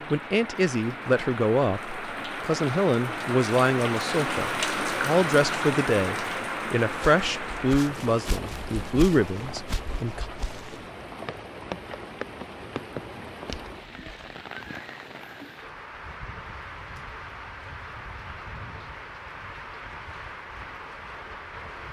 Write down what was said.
When Aunt Izzie let her go up, Cousin Helen was lying on the sofa, all dressed for the day, in a fresh blue muslin with blue ribbons and